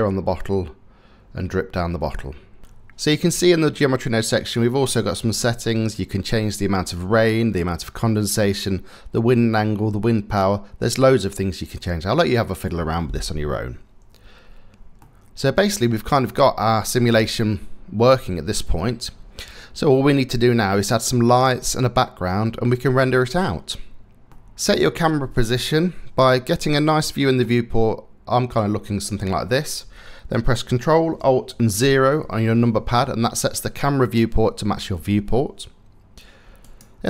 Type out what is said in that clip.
on the bottle and drip down the bottle. So you can see in the geometry node section we've also got some settings. You can change the amount of rain, the amount of condensation, the wind angle, the wind power. There's loads of things you can change. I'll let you have a fiddle around with this on your own. So basically we've kind of got our simulation working at this point. So all we need to do now is add some lights and a background and we can render it out. Set your camera position by getting a nice view in the viewport. I'm kind of looking something like this. Then press Ctrl, Alt and 0 on your number pad and that sets the camera viewport to match your viewport.